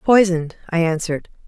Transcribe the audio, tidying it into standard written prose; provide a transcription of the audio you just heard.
"Poisoned," I answered.